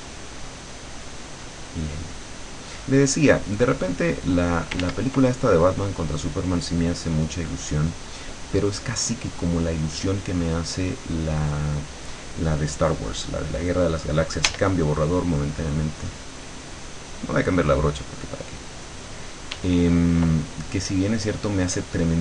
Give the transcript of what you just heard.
Le decía, de repente la película esta de Batman contra Superman sí me hace mucha ilusión, pero es casi que como la ilusión que me hace la de Star Wars, la de la Guerra de las Galaxias. Cambio borrador momentáneamente. No voy a cambiar la brocha porque para qué. Que si bien es cierto me hace tremendo